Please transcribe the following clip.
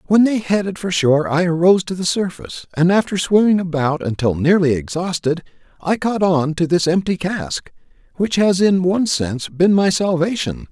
When they headed for shore, I arose to the surface, and after swimming about until nearly exhausted, I caught on to this empty cask, which has in one sense been my salvation.